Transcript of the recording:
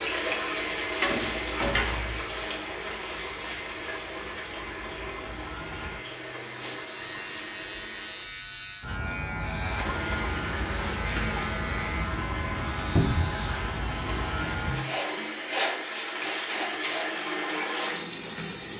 (no speech)